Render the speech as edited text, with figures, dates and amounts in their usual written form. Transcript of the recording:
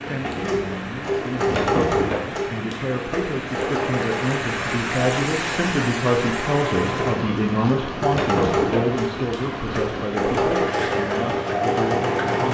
Thank you. And declare prepaid subscriptions at Ansys to be fabulous simply because he tells us of the enormous quantum of gold and silver possessed by the people and not the gold